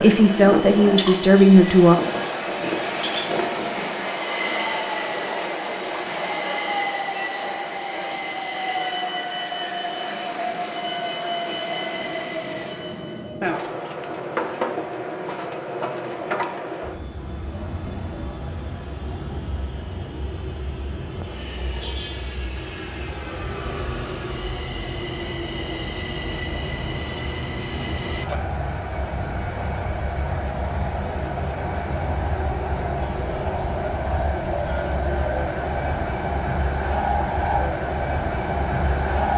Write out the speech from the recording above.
if he felt that he was disturbing her too often.